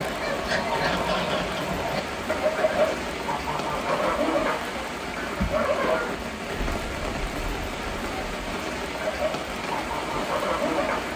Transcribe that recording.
(no speech)